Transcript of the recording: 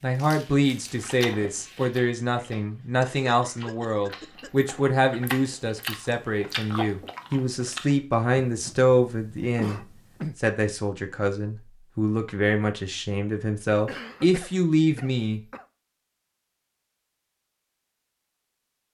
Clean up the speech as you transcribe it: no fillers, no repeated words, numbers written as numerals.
My heart bleeds to say this, for there is nothing else in the world, which would have induced us to separate from you. He was asleep behind the stove at the inn, said thy soldier cousin, who looked very much ashamed of himself. If you leave me,